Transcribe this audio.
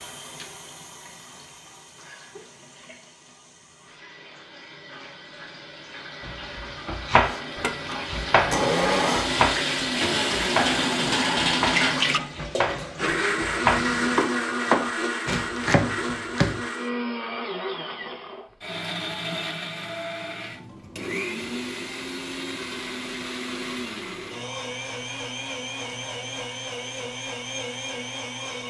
(no speech)